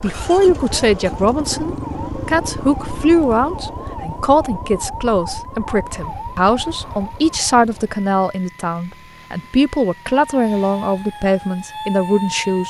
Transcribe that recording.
Before you could say Jack Robinson, Cat Hook flew around and caught in Kit's clothes and pricked him. Houses on each side of the canal in the town, and people were clattering along over the pavement in their wooden shoes.